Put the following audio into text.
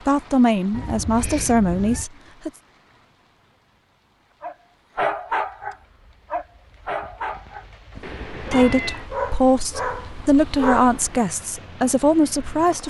That domain, as Master of Ceremonies, had... played it, paused, then looked at her aunt's guests, as if almost surprised to